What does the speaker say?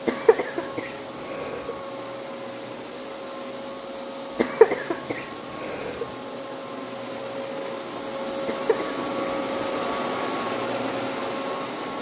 (no speech)